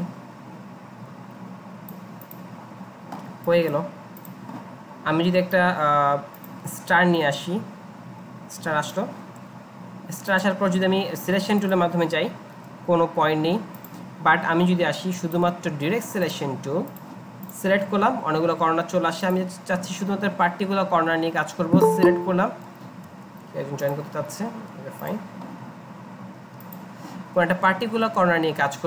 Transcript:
হয়ে গেল। আমি যদি একটা স্টার নিয়ে আসি, স্টার আসলো। স্টার আসার পর যদি আমি সিলেকশন টুলের মাধ্যমে যাই, কোনো পয়েন্ট নেই। বাট আমি যদি আসি শুধুমাত্র ডিরেক্ট সিলেকশন টুল, সিলেক্ট করলাম, অনেকগুলো কর্নার চলে আসে। আমি চাচ্ছি শুধুমাত্র পার্টিকুলার কর্নার নিয়ে কাজ করব। সিলেক্ট করলাম, একজন জয়েন করতে চাচ্ছে, ফাইন। কোনো একটা পার্টিকুলার কর্নার নিয়ে কাজ